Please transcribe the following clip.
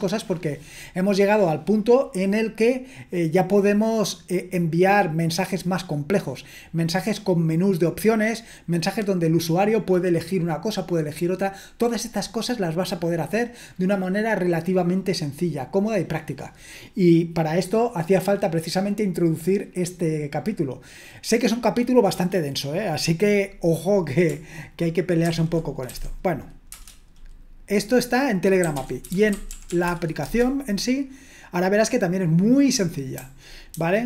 cosas porque hemos llegado al punto en el que ya podemos enviar mensajes más complejos, mensajes con menús de opciones, mensajes donde el usuario puede elegir una cosa, puede elegir otra. Todas estas cosas las vas a poder hacer de una manera relativamente sencilla, cómoda y práctica. Y para esto hacía falta precisamente introducir este capítulo. Sé que es un capítulo bastante denso, así que ojo que hay que pelearse un poco con esto. Bueno, esto está en Telegram API y en la aplicación en sí, ahora verás que también es muy sencilla, ¿vale?